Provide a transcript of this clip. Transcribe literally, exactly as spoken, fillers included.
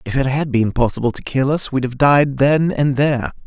If it had been possible to kill us, we'd have died then and there.